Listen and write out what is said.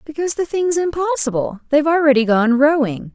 Because the thing's impossible. They've already gone rowing.